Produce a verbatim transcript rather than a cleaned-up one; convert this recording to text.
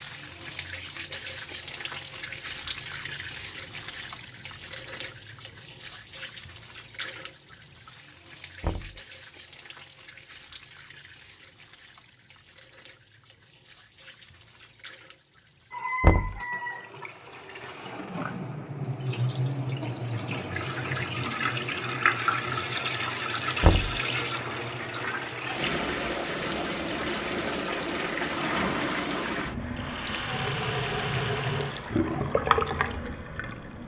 (no speech)